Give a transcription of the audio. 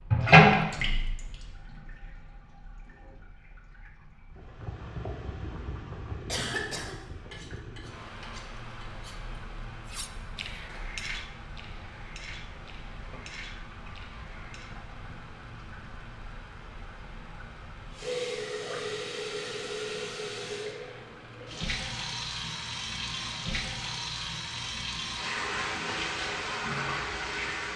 (no speech)